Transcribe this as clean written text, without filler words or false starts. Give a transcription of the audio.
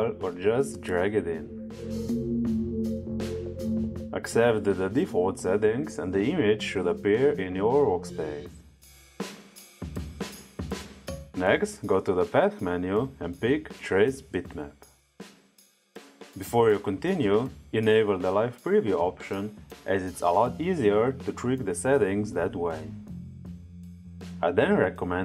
or just drag it in. Accept the default settings and the image should appear in your workspace. Next, go to the Path menu and pick Trace Bitmap. Before you continue, enable the Live Preview option, as it's a lot easier to tweak the settings that way. I then recommend